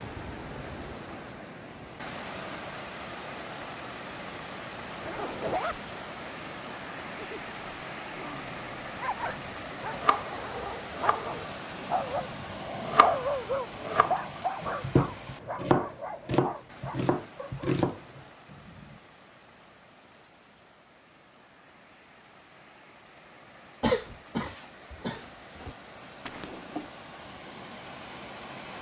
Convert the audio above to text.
(no speech)